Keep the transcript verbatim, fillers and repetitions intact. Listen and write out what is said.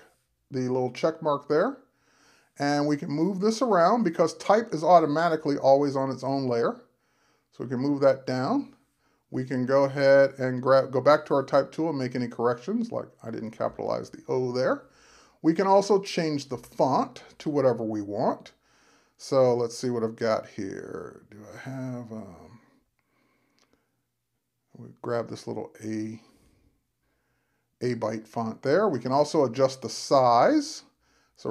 the little check mark there. And we can move this around because type is automatically always on its own layer. So we can move that down. We can go ahead and grab, go back to our type tool and make any corrections, like I didn't capitalize the O there. We can also change the font to whatever we want. So let's see what I've got here. Do I have, um, we grab this little A, A byte font there. We can also adjust the size. So